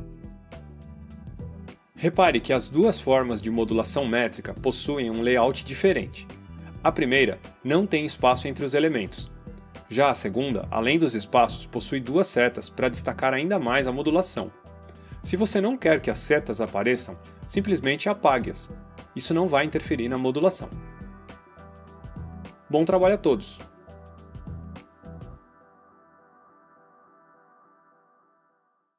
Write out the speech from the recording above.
Repare que as duas formas de modulação métrica possuem um layout diferente. A primeira não tem espaço entre os elementos. Já a segunda, além dos espaços, possui duas setas para destacar ainda mais a modulação. Se você não quer que as setas apareçam, simplesmente apague-as. Isso não vai interferir na modulação. Bom trabalho a todos!